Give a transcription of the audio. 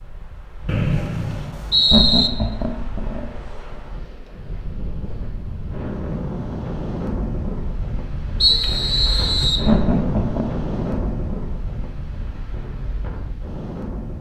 (no speech)